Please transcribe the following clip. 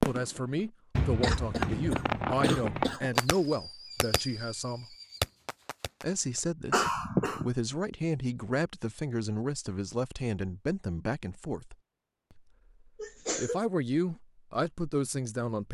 But as for me, the one talking to you, I know, and know well, that she has some. As he said this, with his right hand he grabbed the fingers and wrist of his left hand and bent them back and forth. If I were you, I'd put those things down on paper.